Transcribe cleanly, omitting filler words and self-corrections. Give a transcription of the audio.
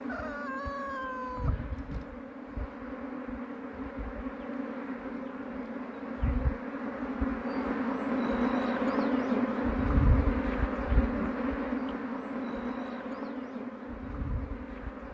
(no speech)